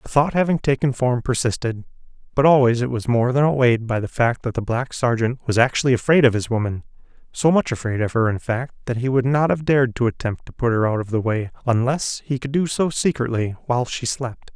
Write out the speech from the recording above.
The thought having taken form persisted, but always it was more than outweighed by the fact that the black sergeant was actually afraid of his woman, so much afraid of her, in fact, that he would not have dared to attempt to put her out of the way unless he could do so secretly while she slept.